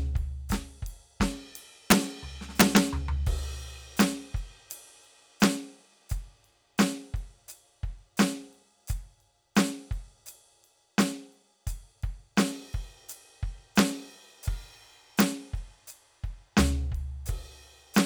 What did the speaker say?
(no speech)